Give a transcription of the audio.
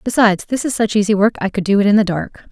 Besides, this is such easy work I could do it in the dark.